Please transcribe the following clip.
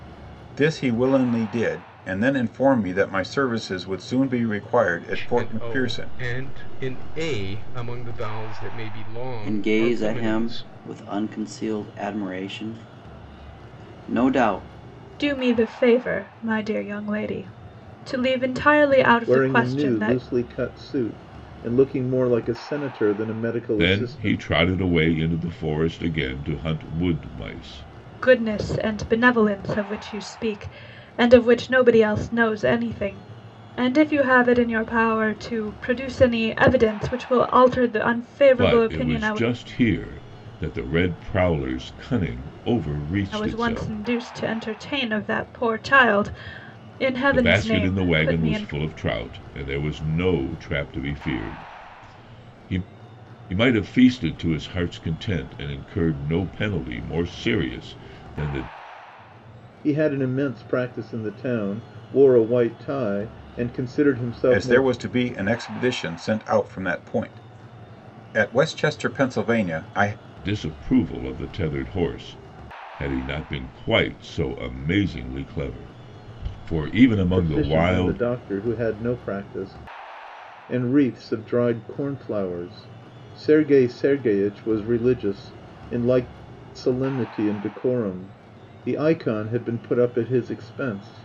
This he willingly did, and then informed me that my services would soon be required at Fort McPherson. And in A, among the vowels that may be long, and gaze at him with unconcealed admiration. No doubt. Do me the favor, my dear young lady, to leave entirely out of the question that... Wearing a new, loosely cut suit, and looking more like a senator than a medical assistant. Then he trotted away into the forest again to hunt wood mice. Goodness and benevolence of which you speak, and of which nobody else knows anything. And if you have it in your power to produce any evidence which will alter the unfavorable opinion I was just here that the red prowler's cunning overreached itself. I was once induced to entertain of that poor child. In heaven's name, the basket in the wagon was full of trout, and there was no trap to be feared. He might have feasted to his heart's content and incurred no penalty more serious than the... He had an immense practice in the town, wore a white tie, and considered himself... As there was to be an expedition sent out from that point. At Westchester, Pennsylvania, I... disapproval of the tethered horse, had he not been quite so amazingly clever. For even among the wild... the doctor who had no practice, and wreaths of dried cornflowers. Sergei Sergeyich was religious, and liked solemnity and decorum. The icon had been put up at his expense.